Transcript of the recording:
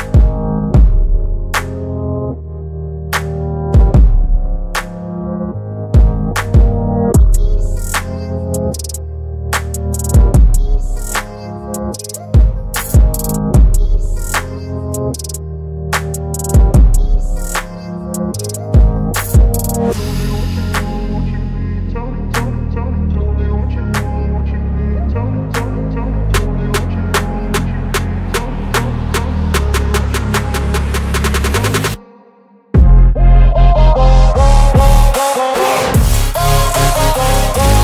(no speech)